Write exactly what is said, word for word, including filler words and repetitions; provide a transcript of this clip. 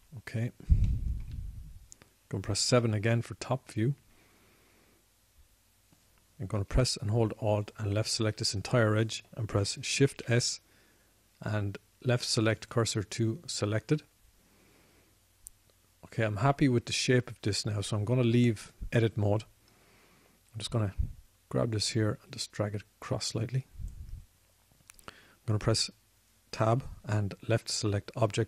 Okay. Going to press seven again for top view. I'm going to press and hold Alt and left select this entire edge and press Shift S and left select cursor to selected. Okay, I'm happy with the shape of this now, so I'm going to leave edit mode. I'm just going to grab this here and just drag it across slightly. I'm going to press Tab and left select object